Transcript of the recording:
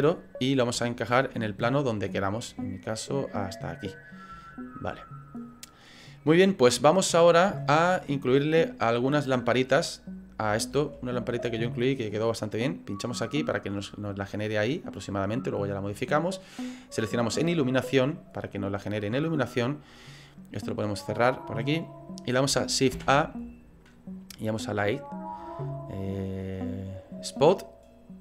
y lo vamos a encajar en el plano donde queramos, en mi caso hasta aquí. Vale. Muy bien, pues vamos ahora a incluirle algunas lamparitas a esto. Una lamparita que yo incluí que quedó bastante bien. Pinchamos aquí para que nos la genere ahí aproximadamente, luego ya la modificamos. Seleccionamos en iluminación para que nos la genere en iluminación. Esto lo podemos cerrar por aquí y le damos a Shift A y vamos a Light, Spot